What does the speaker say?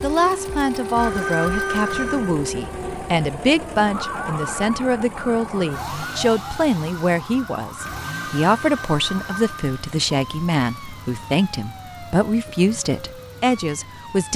The last plant of all the row had captured the woozy, and a big bunch in the center of the curled leaf showed plainly where he was. He offered a portion of the food to the Shaggy Man, who thanked him, but refused it. Edges was